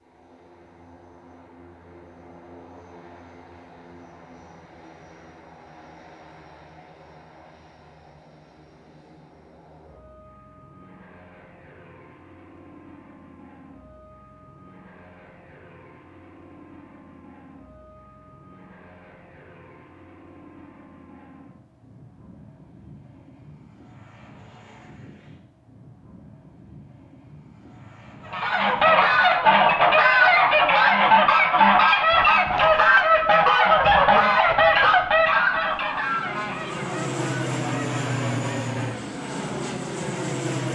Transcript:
(no speech)